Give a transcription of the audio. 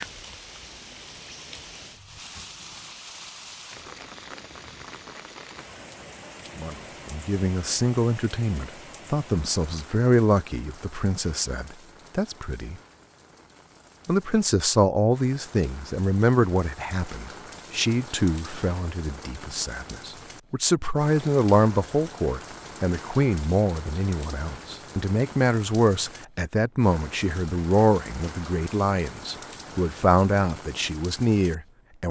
But, giving a single entertainment, thought themselves very lucky if the princess said, "That's pretty." When the princess saw all these things and remembered what had happened, she too fell into the deepest sadness, which surprised and alarmed the whole court, and the queen more than anyone else. And to make matters worse, at that moment she heard the roaring of the great lions, who had found out that she was near